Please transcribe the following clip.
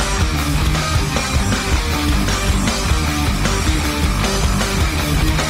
(no speech)